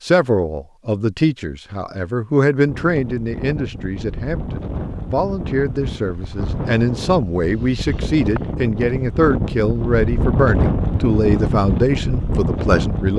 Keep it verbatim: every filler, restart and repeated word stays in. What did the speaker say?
Several of the teachers, however, who had been trained in the industries at Hampton, volunteered their services, and in some way we succeeded in getting a third kiln ready for burning to lay the foundation for the Pleasant Relief.